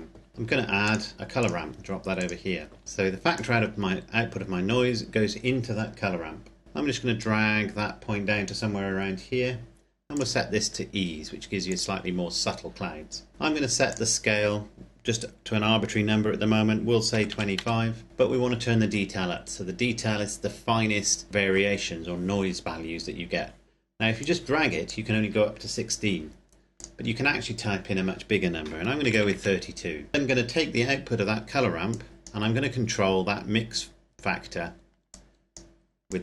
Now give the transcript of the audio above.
I'm going to add a color ramp, drop that over here. So the factor output of my noise goes into that color ramp. I'm just going to drag that point down to somewhere around here, and we'll set this to ease, which gives you slightly more subtle clouds. I'm going to set the scale just to an arbitrary number at the moment. We'll say 25, but we want to turn the detail up. So the detail is the finest variations or noise values that you get. Now if you just drag it, you can only go up to 16. But you can actually type in a much bigger number, and I'm going to go with 32. I'm going to take the output of that color ramp and I'm going to control that mix factor